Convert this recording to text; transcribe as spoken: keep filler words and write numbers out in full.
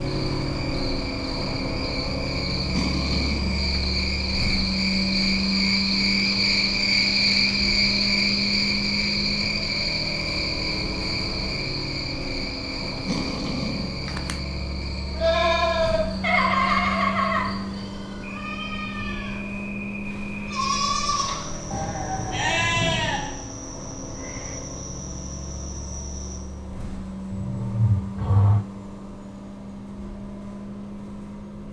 (no speech)